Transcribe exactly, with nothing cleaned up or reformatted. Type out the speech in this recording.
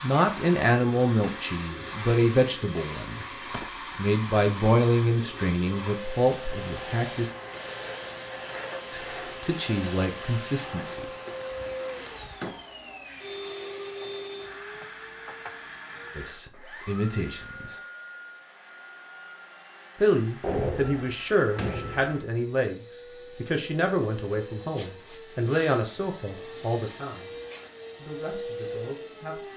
Not an animal milk cheese, but a vegetable one, made by boiling and straining the pulp of the cactus to cheese-like consistency. Imitations. Billy said he was sure she hadn't any legs because she never went away from home and lay on a sofa all the time. The rest of the girls have